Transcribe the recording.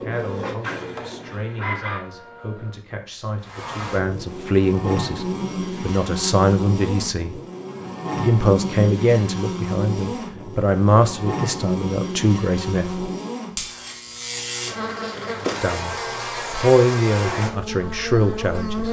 Carlo halted, straining his eyes, hoping to catch sight of the two bands of fleeing horses, but not a sign of them did he see. The impulse came again to look behind them, but I mastered it this time without too great an effort. Down, pawing the earth and uttering shrill challenges.